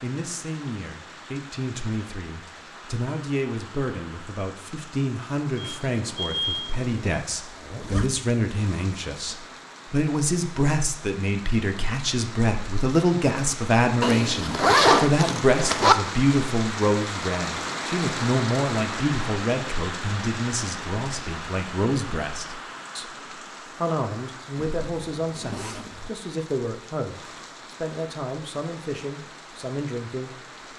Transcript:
In this same year, 1823, Thénardier was burdened with about 1,500 francs worth of petty debts, and this rendered him anxious. But it was his breast that made Peter catch his breath with a little gasp of admiration, for that breast was a beautiful rose red. She looked no more like beautiful Redcoat than did Mrs. Grosbeak like Rosebreast. Unarmed and with their horses unsaddled, just as if they were at home, spent their time some in fishing, some in drinking,